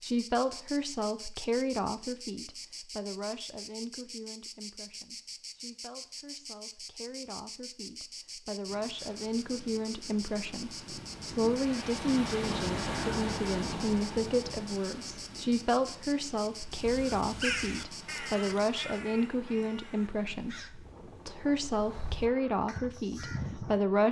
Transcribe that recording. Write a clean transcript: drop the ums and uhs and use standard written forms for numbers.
She felt herself carried off her feet by the rush of incoherent impression. She felt herself carried off her feet by the rush of incoherent impression, slowly disengaging significance from the thicket of words. She felt herself carried off her feet by the rush of incoherent impression. Herself carried off her feet by the rush